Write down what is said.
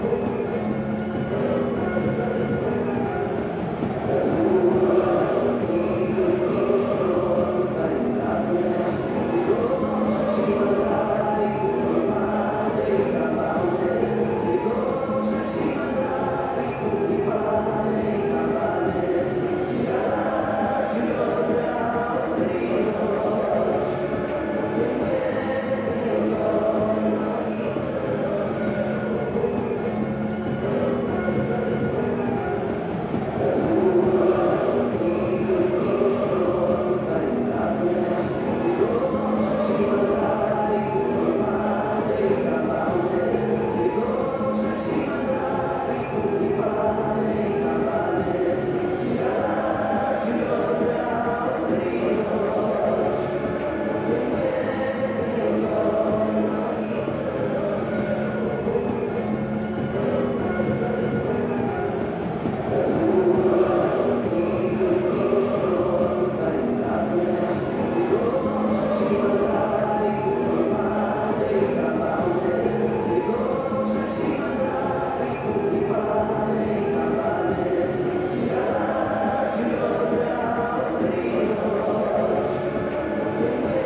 (no speech)